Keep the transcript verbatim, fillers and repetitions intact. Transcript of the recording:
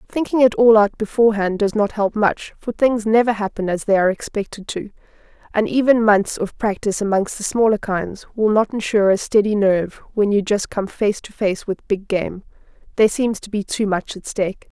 Thinking it all out beforehand does not help much, for things never happen as they are expected to, and even months of practice amongst the smaller kinds will not ensure a steady nerve when you just come face to face with big game. There seems to be too much at stake.